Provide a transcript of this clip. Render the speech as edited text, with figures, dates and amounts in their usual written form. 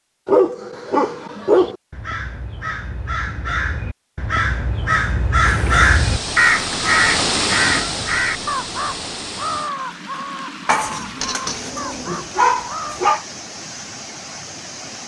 (no speech)